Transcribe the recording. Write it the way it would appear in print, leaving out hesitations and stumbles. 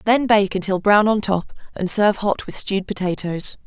Then bake until brown on top and serve hot with stewed potatoes.